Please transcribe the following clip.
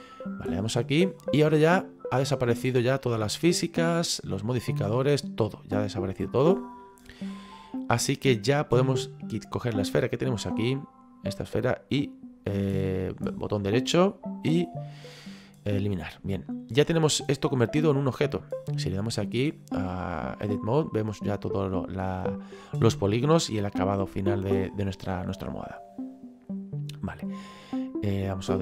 Vale, vamos aquí y ahora ya ha desaparecido ya todas las físicas, los modificadores, todo, ya ha desaparecido todo. Así que ya podemos coger la esfera que tenemos aquí, esta esfera, y botón derecho y eliminar. Bien, ya tenemos esto convertido en un objeto. Si le damos aquí a Edit Mode, vemos ya todos los polígonos y el acabado final de nuestra almohada. Vale, vamos a